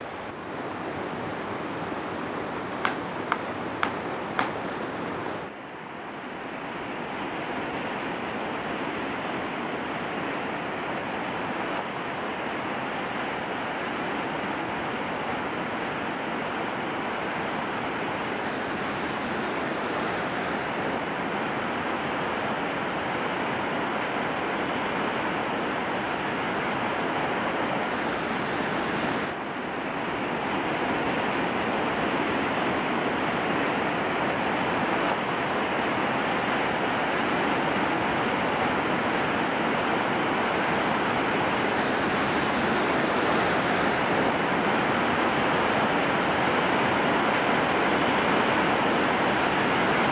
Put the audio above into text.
(no speech)